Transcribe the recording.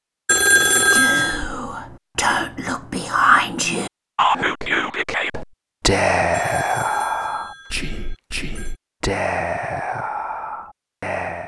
Don't look behind you. You became dare. Dare.